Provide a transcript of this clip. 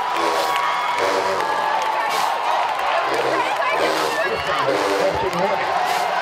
(no speech)